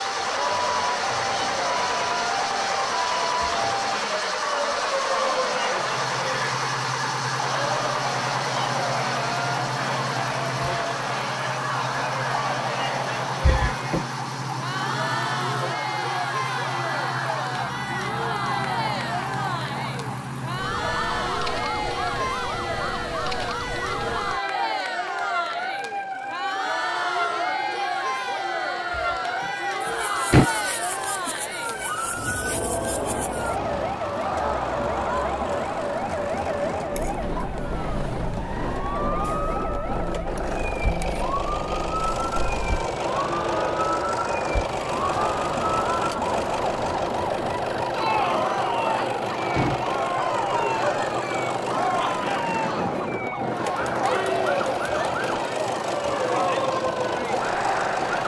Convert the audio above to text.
(no speech)